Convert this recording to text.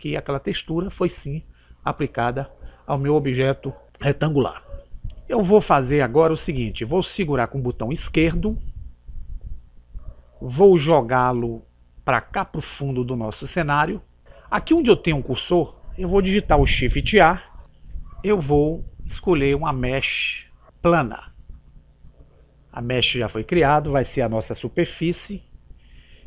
que aquela textura foi sim aplicada ao meu objeto retangular. Eu vou fazer agora o seguinte, vou segurar com o botão esquerdo, vou jogá-lo para cá para o fundo do nosso cenário. Aqui onde eu tenho um cursor, eu vou digitar o Shift A, eu vou escolher uma mesh plana. A mesh já foi criada, vai ser a nossa superfície.